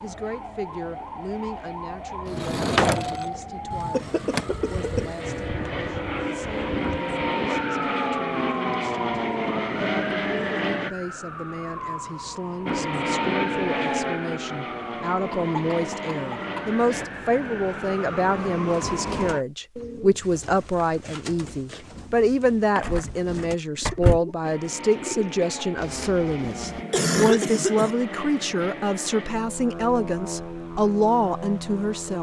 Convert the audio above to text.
His great figure, looming unnaturally large in the misty twilight, was the last temptation. The same the face of the man as he slung some scornful exclamation out upon the moist air. The most favorable thing about him was his carriage, which was upright and easy. But even that was in a measure spoiled by a distinct suggestion of surliness. Was this lovely creature of surpassing elegance a law unto herself?